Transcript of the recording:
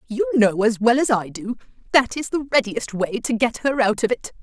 You know as well as I do, that is the readiest way to get her out of it.